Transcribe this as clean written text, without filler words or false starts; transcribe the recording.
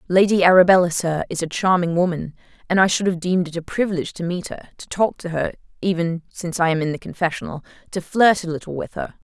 Lady Arabella, sir, is a charming woman, and I should have deemed it a privilege to meet her, to talk to her, even since I am in the confessional, to flirt a little with her.